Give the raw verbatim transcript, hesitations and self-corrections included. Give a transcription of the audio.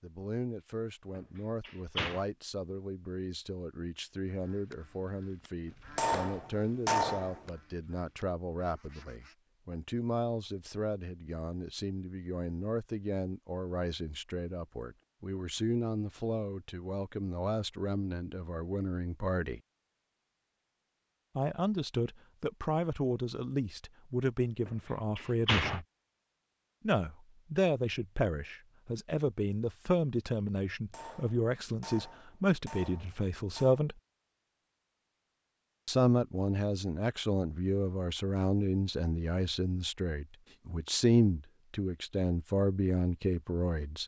The balloon at first went north with a light southerly breeze till it reached three hundred or four hundred feet, then it turned to the south but did not travel rapidly. When two miles of thread had gone, it seemed to be going north again or rising straight upward. We were soon on the floe to welcome the last remnant of our wintering party. I understood that private orders at least would have been given for our free admission. No, there they should perish, has ever been the firm determination of your Excellency's most obedient and faithful servant. Summit one has an excellent view of our surroundings and the ice in the strait, which seemed to extend far beyond Cape Royds.